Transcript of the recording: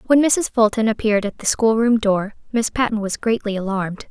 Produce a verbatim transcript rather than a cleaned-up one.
When Missus Fulton appeared at the schoolroom door, Miss Patton was greatly alarmed.